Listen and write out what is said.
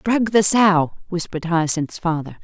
"Brug the sow," whispered Hyacinth's father.